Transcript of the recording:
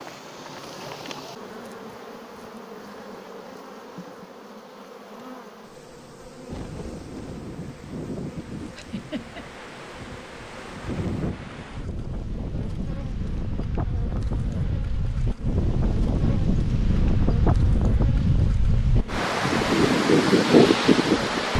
(no speech)